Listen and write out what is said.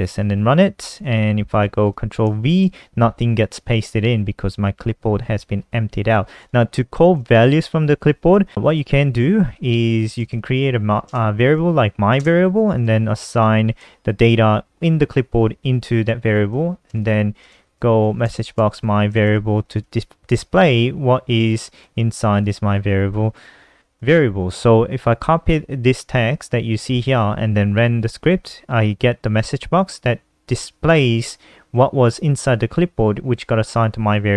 this and then run it, and if I go Control V, nothing gets pasted in because my clipboard has been emptied out. Now to call values from the clipboard, what you can do is you can create a variable like my variable and then assign the data in the clipboard into that variable, and then go message box my variable to display what is inside this my variable. So if I copy this text that you see here and then run the script, I get the message box that displays what was inside the clipboard, which got assigned to my variable.